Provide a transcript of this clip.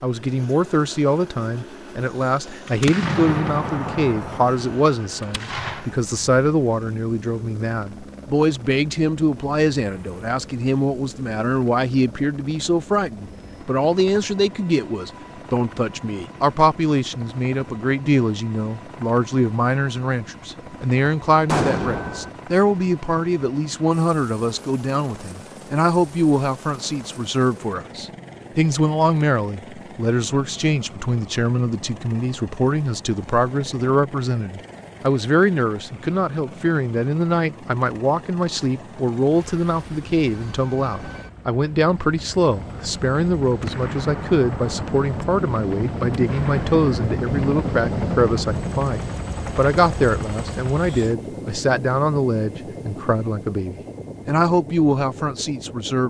I was getting more thirsty all the time, and at last I hated to go to the mouth of the cave, hot as it was inside, because the sight of the water nearly drove me mad. Boys begged him to apply his antidote, asking him what was the matter and why he appeared to be so frightened. But all the answer they could get was, "Don't touch me." Our population is made up a great deal, as you know, largely of miners and ranchers, and they are inclined with that race. There will be a party of at least 100 of us go down with him, and I hope you will have front seats reserved for us. Things went along merrily. Letters were exchanged between the chairmen of the two committees reporting as to the progress of their representative. I was very nervous and could not help fearing that in the night I might walk in my sleep or roll to the mouth of the cave and tumble out. I went down pretty slow, sparing the rope as much as I could by supporting part of my weight by digging my toes into every little crack and crevice I could find. But I got there at last, and when I did, I sat down on the ledge and cried like a baby. And I hope you will have front seats reserved